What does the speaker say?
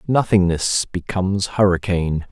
Nothingness becomes hurricane.